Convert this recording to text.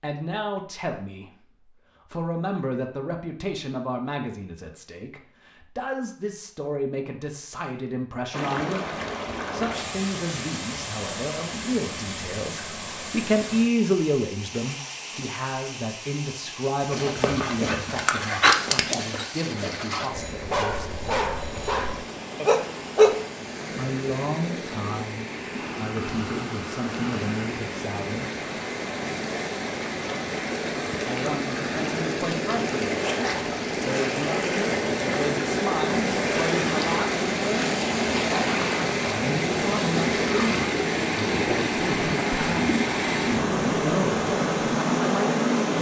And now tell me, for remember that the reputation of our magazine is at stake, does this story make a decided impression on you? Such things as these, however, are mere details. We can easily arrange them. He has that indescribable beauty and effectiveness such as is given through hospital groups. A long time, I repeated with something of a note of sadness. That seems quite trifling. There is nothing that raise a smile or even a laugh in return? I only thought naturally that the bad feeling was past. No, I might